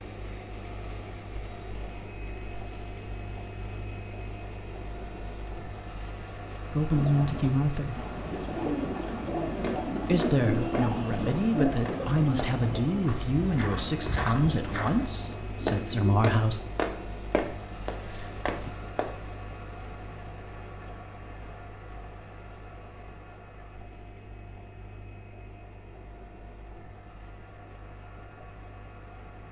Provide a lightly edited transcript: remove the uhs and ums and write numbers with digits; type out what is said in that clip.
Go on to King Arthur. Is there no remedy but that I must have ado with you and your 6 sons at once? Said Sir Marhaus.